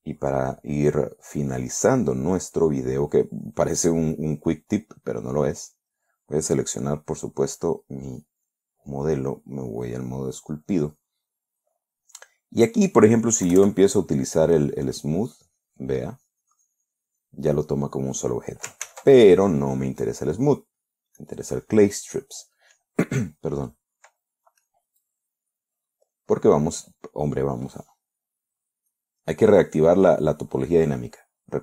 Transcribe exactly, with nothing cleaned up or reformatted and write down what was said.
Y para ir finalizando nuestro video, que parece un, un quick tip, pero no lo es, voy a seleccionar, por supuesto, mi modelo. Me voy al modo esculpido. Y aquí, por ejemplo, si yo empiezo a utilizar el, el smooth, vea, ya lo toma como un solo objeto. Pero no me interesa el smooth, me interesa el clay strips. Perdón. Porque vamos, hombre, vamos a... Hay que reactivar la, la topología dinámica.